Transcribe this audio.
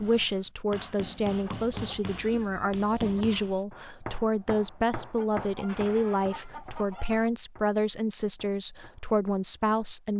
wishes towards those standing closest to the dreamer are not unusual, toward those best beloved in daily life, toward parents, brothers, and sisters, toward one's spouse and